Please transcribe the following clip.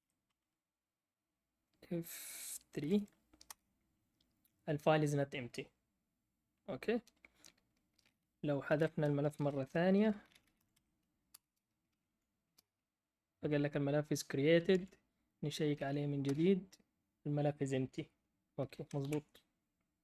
F3 and file is not empty. اوكي لو حذفنا الملف مرة ثانية فقال لك الملف is created، نشيك عليه من جديد الملف is empty. اوكي مظبوط.